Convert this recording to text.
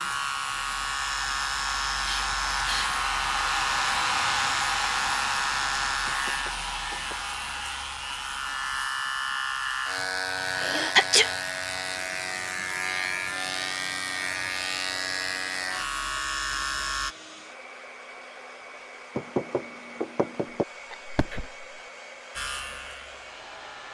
(no speech)